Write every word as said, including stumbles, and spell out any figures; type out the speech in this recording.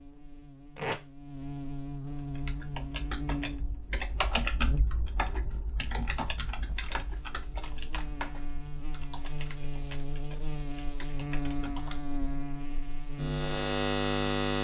(no speech)